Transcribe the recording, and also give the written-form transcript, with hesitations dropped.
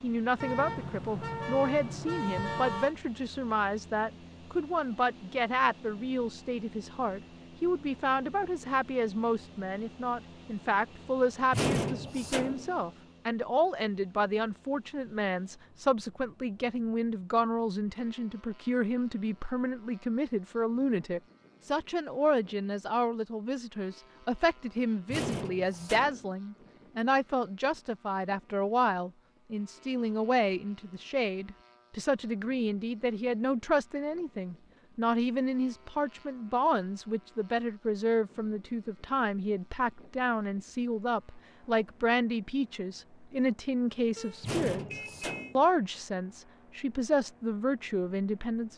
He knew nothing about the cripple, nor had seen him, but ventured to surmise that, could one but get at the real state of his heart, he would be found about as happy as most men, if not, in fact, full as happy as the speaker himself. And all ended by the unfortunate man's subsequently getting wind of Goneril's intention to procure him to be permanently committed for a lunatic. Such an origin as our little visitor's affected him visibly as dazzling, and I felt justified after a while in stealing away into the shade, to such a degree indeed that he had no trust in anything, not even in his parchment bonds, which the better to preserve from the tooth of time he had packed down and sealed up, like brandy peaches, in a tin case of spirits. In a large sense, she possessed the virtue of independence